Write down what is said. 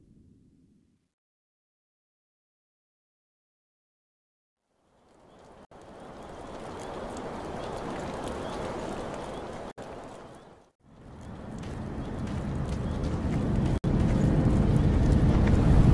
(no speech)